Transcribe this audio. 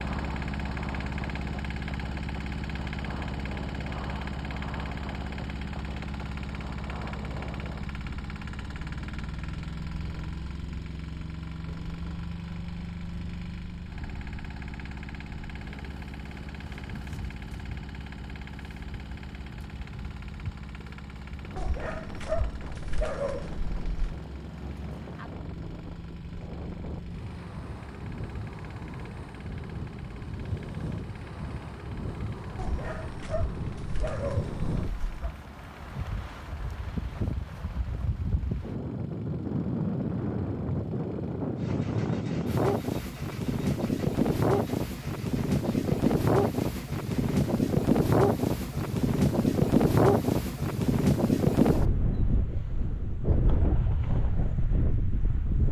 (no speech)